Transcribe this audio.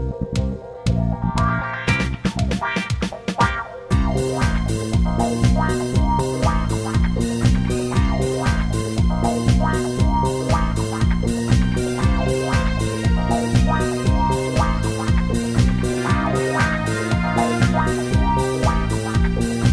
(no speech)